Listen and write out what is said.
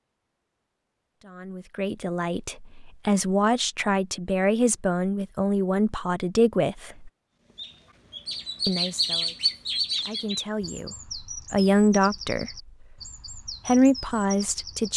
On with great delight, as Watch tried to bury his bone with only one paw to dig with. Nice fellow, I can tell you, a young doctor. Henry paused to